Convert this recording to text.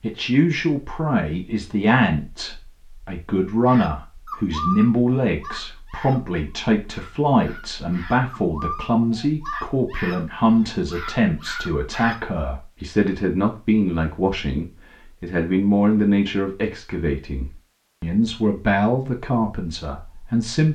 Its usual prey is the ant, a good runner, whose nimble legs promptly take to flight and baffle the clumsy, corpulent hunter's attempts to attack her. He said it had not been like washing, it had been more in the nature of excavating. Were Bell the carpenter and